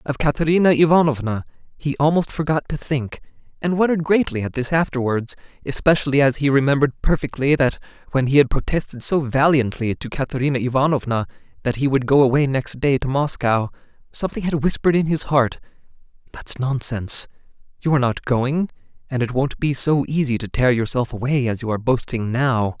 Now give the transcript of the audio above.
Of Katerina Ivanovna he almost forgot to think, and wondered greatly at this afterwards, especially as he remembered perfectly that when he had protested so valiantly to Katerina Ivanovna that he would go away next day to Moscow, something had whispered in his heart, "That's nonsense. You are not going, and it won't be so easy to tear yourself away as you are boasting now."